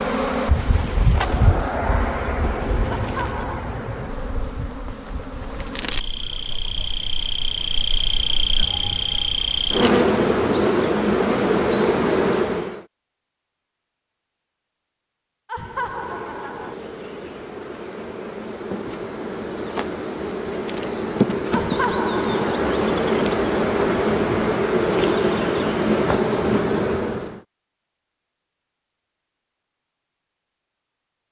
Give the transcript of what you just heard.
(no speech)